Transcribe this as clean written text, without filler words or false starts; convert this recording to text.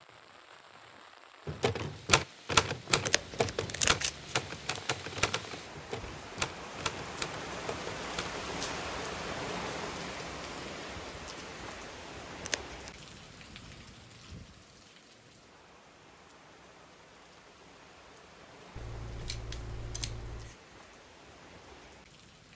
(no speech)